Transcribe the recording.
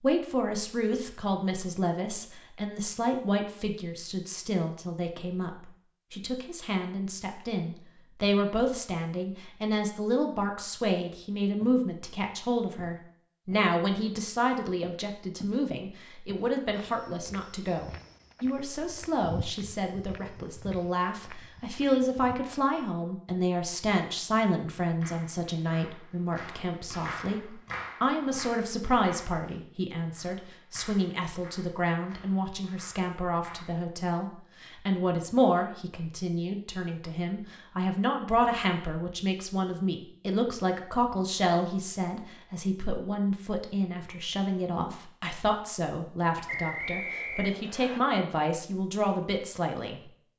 "Wait for us, Ruth," called Mrs. Levice, and the slight white figure stood still till they came up. She took his hand and stepped in. They were both standing, and as the little bark swayed he made a movement to catch hold of her. Now, when he decidedly objected to moving, it would have been heartless not to go. "You are so slow," she said with a reckless little laugh. "I feel as if I could fly home." "And they are stanch, silent friends on such a night," remarked Kemp softly. "I am a sort of surprise party," he answered, swinging Ethel to the ground and watching her scamper off to the hotel. "And what is more," he continued, turning to him, "I have not brought a hamper, which makes one of me. It looks like a cockle shell," he said, as he put one foot in after shoving it off. "I thought so," laughed the doctor, "but if you take my advice you will draw the bit slightly."